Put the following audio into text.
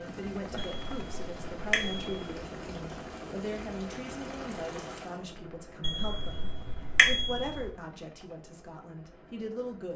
that he went to get proofs against the parliamentary leaders of Italy, for there having treasonably invited the Scottish people to come and help them. With whatever object he went to Scotland, he did little good.